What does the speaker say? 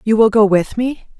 You will go with me?